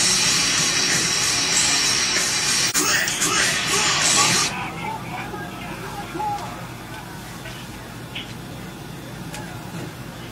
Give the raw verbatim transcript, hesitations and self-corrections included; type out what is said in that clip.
(no speech)